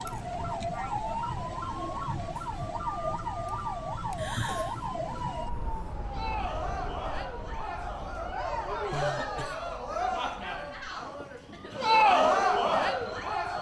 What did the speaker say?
(no speech)